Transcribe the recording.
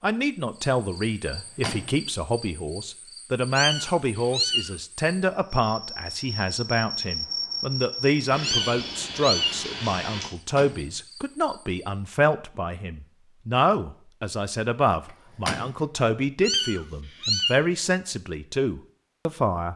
I need not tell the reader, if he keeps a hobby horse, that a man's hobby horse is as tender a part as he has about him, and that these unprovoked strokes at my Uncle Toby's could not be unfelt by him. No, as I said above, my Uncle Toby did feel them, and very sensibly too. The fire.